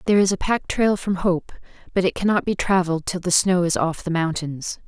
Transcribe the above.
There is a packed trail from Hope, but it cannot be traveled till the snow is off the mountains.